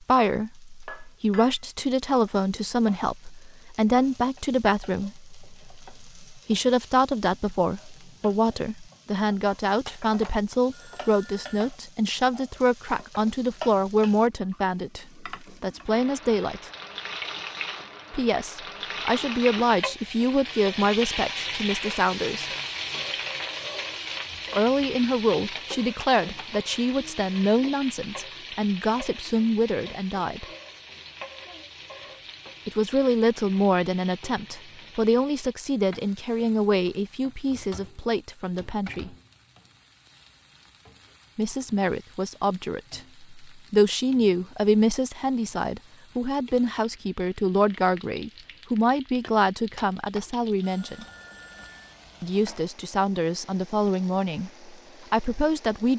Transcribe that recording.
Fire! He rushed to the telephone to summon help, and then back to the bathroom. He should have thought of that before. Or water. The hand got out, found a pencil, wrote this note, and shoved it through a crack onto the floor where Morton found it. That's plain as daylight. P.S. I should be obliged if you would give my respects to Mr. Saunders. Early in her rule, she declared that she would stand no nonsense, and gossip soon withered and died. It was really little more than an attempt, for they only succeeded in carrying away a few pieces of plate from the pantry. Mrs. Merritt was obdurate, though she knew of a Mrs. Handyside who had been housekeeper to Lord Gargrave, who might be glad to come at the salary mentioned. Eustace to Saunders on the following morning: I propose that we